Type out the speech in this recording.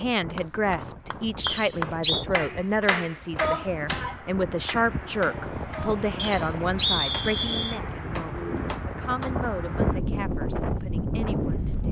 hand had grasped each tightly by the throat, another hen seized the hair, and with a sharp jerk pulled the head on one side, breaking the neck in a moment, a common mode among the Kaffirs of putting anyone to death.